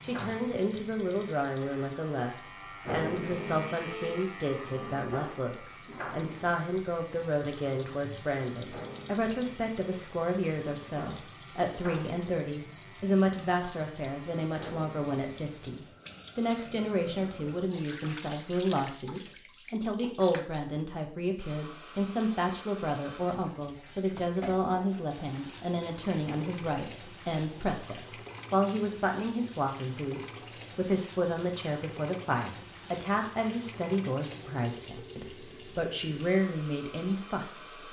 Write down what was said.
She turned into the little drawing room at the left, and, herself unseen, did take that last look, and saw him go up the road again towards Brandon. A retrospect of a score of years or so, at 3 and 30, is a much vaster affair than a much longer one at 50. The next generation or two would amuse themselves with a lawsuit, until the old Brandon type reappeared in some bachelor brother or uncle with a Jezebel on his left hand and an attorney on his right, and presto, while he was buttoning his walking boots, with his foot on the chair before the fire, a tap at his study door surprised him. But she rarely made any fuss